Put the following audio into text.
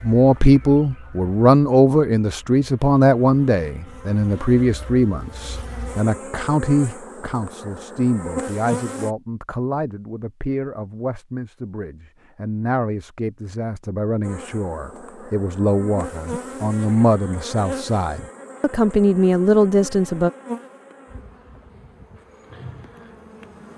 More people were run over in the streets upon that one day than in the previous 3 months. And a county council steamboat, the Isaac Walton, collided with a pier of Westminster Bridge and narrowly escaped disaster by running ashore. It was low water on the mud on the south side. Accompanied me a little distance above.